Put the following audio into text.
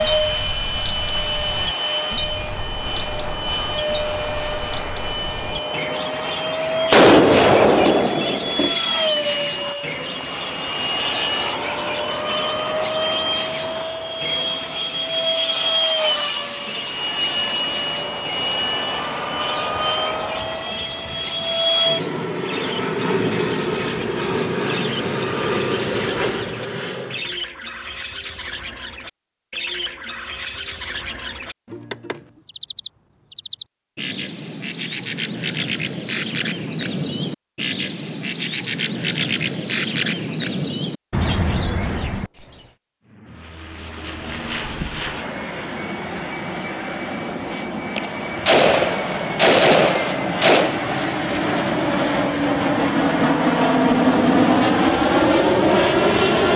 (no speech)